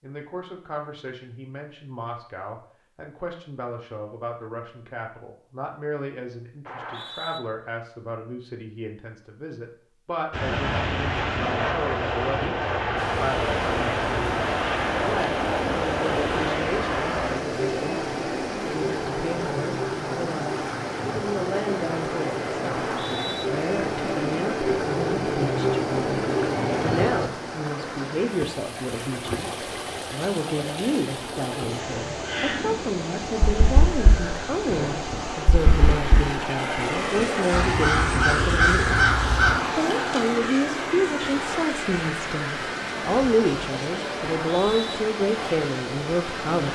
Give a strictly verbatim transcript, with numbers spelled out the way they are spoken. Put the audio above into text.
In the course of conversation he mentioned Moscow and questioned Balashov about the Russian capital, not merely as an interested traveler asks about a new city he intends to visit, but as an now, you must behave yourself, little Beachy. I will give you salvation. A compliment will be wise and kind, observed the Maltese calculator, once more beginning to welcome the meeting. But I find that he is foolish and sassy instead. All knew each other, for they belonged to a great family and were proud of